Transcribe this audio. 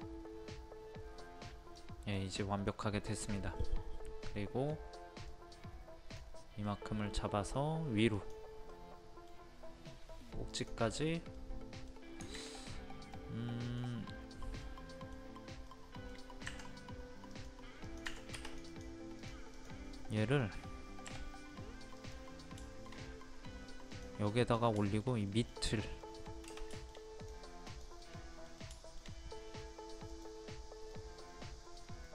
예, 이제 완벽하게 됐습니다. 그리고 이만큼을 잡아서 위로 꼭지까지 얘를 여기에다가 올리고 이 밑을